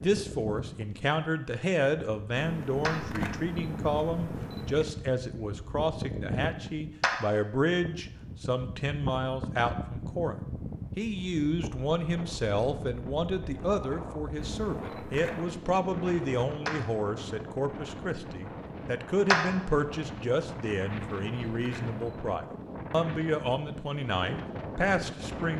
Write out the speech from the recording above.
This force encountered the head of Van Dorn's retreating column just as it was crossing the Hatchie by a bridge some 10 miles out from Corinth. He used one himself and wanted the other for his servant. It was probably the only horse at Corpus Christi that could have been purchased just then for any reasonable price. Columbia on the 29th passed Spring